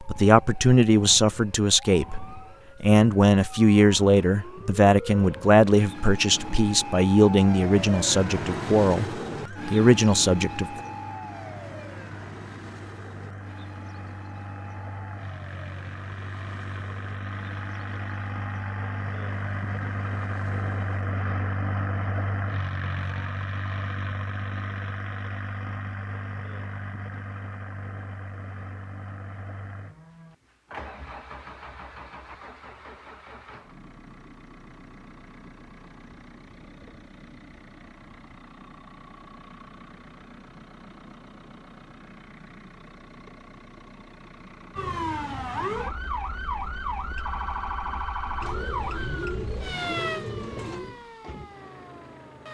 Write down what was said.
but the opportunity was suffered to escape. And when, a few years later, the Vatican would gladly have purchased peace by yielding the original subject of quarrel,